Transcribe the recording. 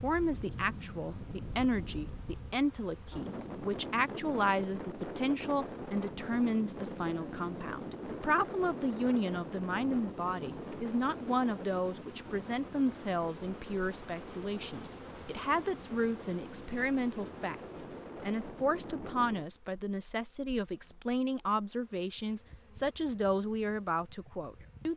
Form is the actual, the energy, the intellect key, which actualizes the potential and determines the final compound. The problem of the union of the mind and body is not one of those which present themselves in pure speculation. It has its roots in experimental facts, and is forced upon us by the necessity of explaining observations such as those we are about to quote. Two